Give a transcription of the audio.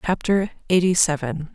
Chapter 87.